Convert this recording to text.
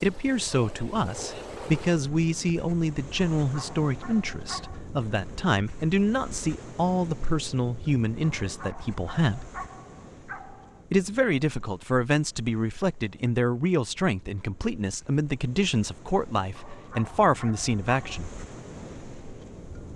It appears so to us because we see only the general historic interest of that time and do not see all the personal human interest that people had. It is very difficult for events to be reflected in their real strength and completeness amid the conditions of court life and far from the scene of action.